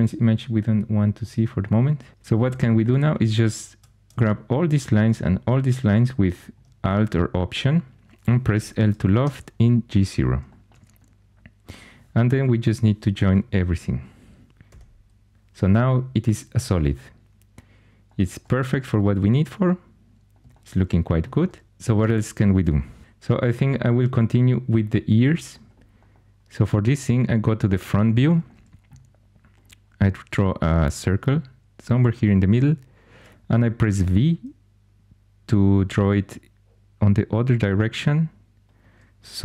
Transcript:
image we don't want to see for the moment. So what can we do now is just grab all these lines and all these lines with Alt or Option and press L to loft in G0. And then we just need to join everything. So now it is a solid. It's perfect for what we need for. It's looking quite good. So what else can we do? So I think I will continue with the ears. So for this thing, I go to the front view. I draw a circle somewhere here in the middle, and I press V to draw it on the other direction.